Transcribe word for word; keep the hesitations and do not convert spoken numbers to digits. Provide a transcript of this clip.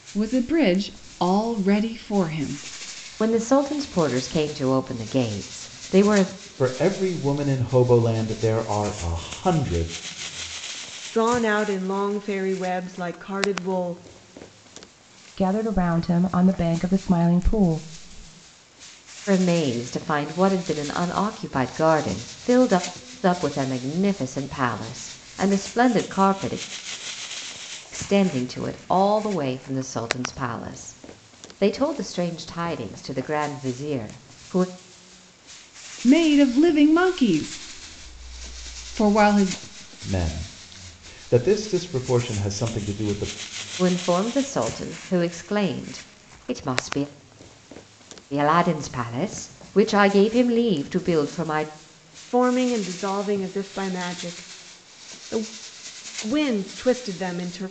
with a bridge all ready for him. When the Sultan's porters came to open the gates, they were... For every woman in Hoboland there are a hundred. Drawn out in long fairy webs like carded wool. Gathered around him on the bank of the Smiling Pool. Amazed to find what had been an unoccupied garden filled up, up with a magnificent palace, and a splendid carpet extending to it all the way from the Sultan's palace. They told the strange tidings to the Grand Vizier, who were made of living monkeys. For while his men, that this disproportion has something to do with the... Who informed the Sultan, who exclaimed, "It must be the Aladdin's palace, which I gave him leave to build for my..." Forming and dissolving as if by magic. The wind twisted them into